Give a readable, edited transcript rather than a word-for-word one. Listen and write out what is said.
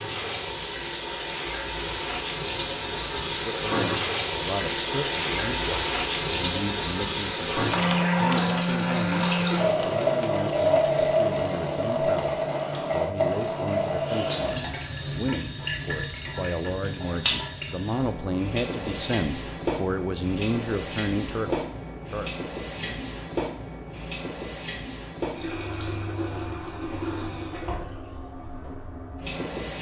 Well, there's a lot of soot and greasework can be used in mixing cement. Hand washing done protects all the nutrients the cement layer don't bounce or waste onto the finish line, winning, of course, by a large margin. The monoplane had to descend, for it was in danger of turning turtle. Charlie.